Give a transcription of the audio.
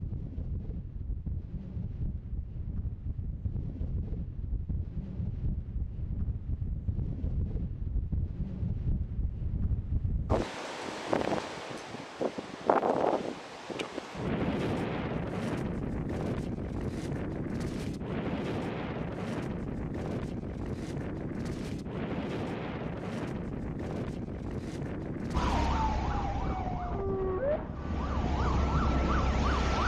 (no speech)